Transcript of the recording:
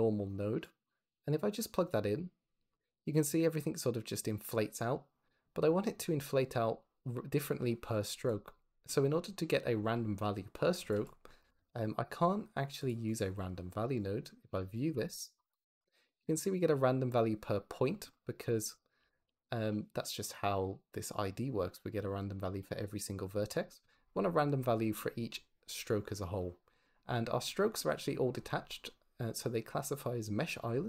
normal node. And if I just plug that in, you can see everything sort of just inflates out, but I want it to inflate out differently per stroke. So in order to get a random value per stroke, I can't actually use a random value node. If I view this, you can see we get a random value per point because that's just how this ID works. We get a random value for every single vertex. We want a random value for each stroke as a whole. And our strokes are actually all detached, so they classify as mesh islands.